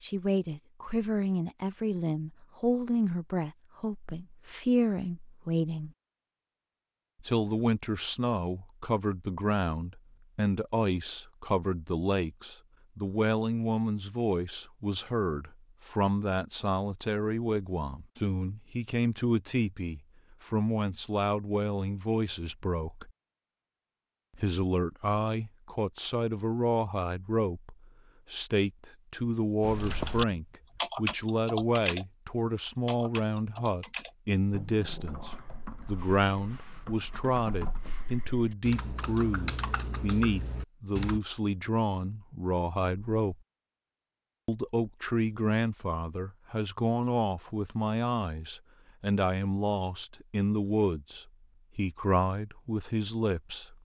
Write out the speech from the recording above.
She waited, quivering in every limb, holding her breath, hoping, fearing, waiting. Till the winter snow covered the ground and ice covered the lakes, the wailing woman's voice was heard from that solitary wigwam. Soon he came to a teepee from whence loud wailing voices broke. His alert eye caught sight of a rawhide rope staked to the water's brink, which led away toward a small round hut in the distance. The ground was trodden into a deep groove beneath the loosely drawn rawhide rope. Old oak tree grandfather has gone off with my eyes, and I am lost in the woods, he cried with his lips